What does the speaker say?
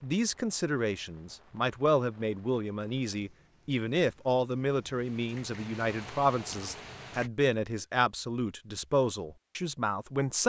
These considerations might well have made William uneasy, even if all the military means of the United Provinces had been at his absolute disposal. Mouth when